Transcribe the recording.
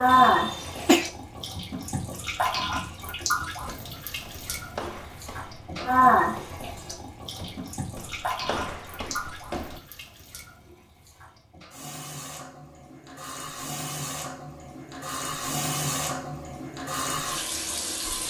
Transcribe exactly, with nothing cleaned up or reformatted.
(no speech)